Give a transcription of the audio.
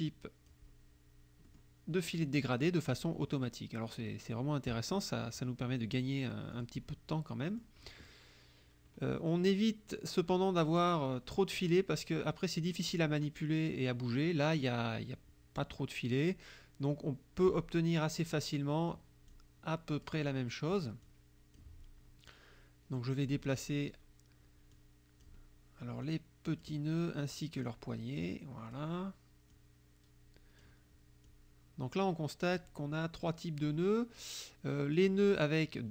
type de filet de dégradé de façon automatique. Alors c'est vraiment intéressant, ça nous permet de gagner un petit peu de temps quand même. On évite cependant d'avoir trop de filets parce que après c'est difficile à manipuler et à bouger. Là il n'y a pas trop de filets, donc on peut obtenir assez facilement à peu près la même chose. Donc je vais déplacer alors les petits nœuds ainsi que leurs poignées, voilà. Donc là on constate qu'on a 3 types de nœuds, les nœuds avec